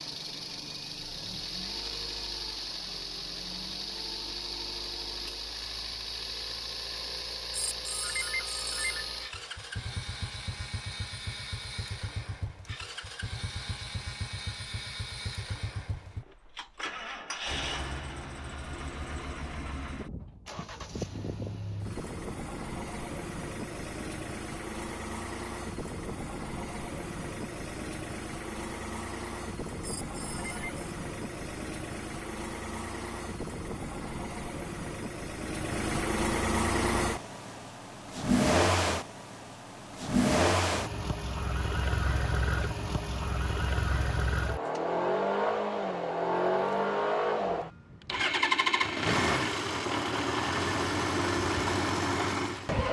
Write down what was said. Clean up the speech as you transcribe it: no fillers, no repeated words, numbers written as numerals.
(no speech)